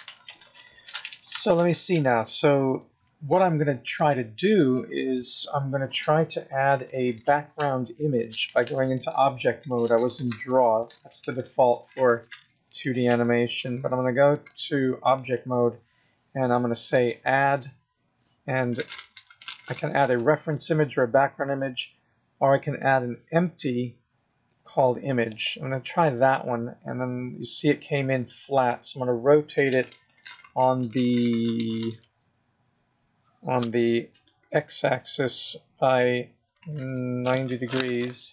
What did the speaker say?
So let me see now. So what I'm going to try to do is I'm going to try to add a background image by going into object mode. I was in draw. That's the default for 2D animation, but I'm going to go to object mode and I'm going to say add, and I can add a reference image or a background image, or I can add an empty called image. I'm going to try that one, and then you see it came in flat, so I'm going to rotate it on the x-axis by 90 degrees.